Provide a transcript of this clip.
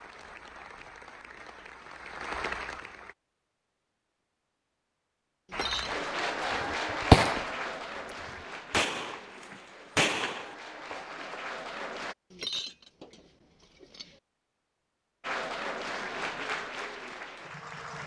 (no speech)